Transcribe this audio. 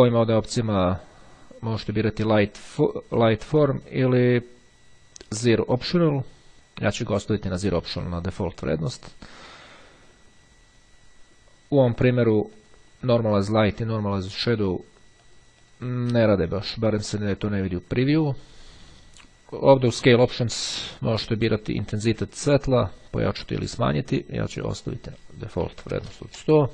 ovima ovdje opcijama možete birati light form ili zero optional. Ja ću ga ostaviti na zero optional, na default vrednost. U ovom primjeru normalize light i normalize shadow ne rade baš, barem se to ne vidi u preview. Ovdje u scale options možete birati intenzitet svetla, pojačati ili smanjiti. Ja ću ostaviti default vrednost od 100.